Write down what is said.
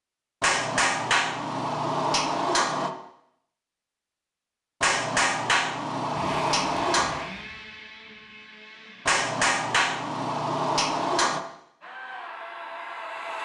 (no speech)